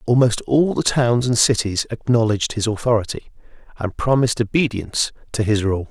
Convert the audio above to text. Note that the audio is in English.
almost all the towns and cities acknowledged his authority and promised obedience to his rule.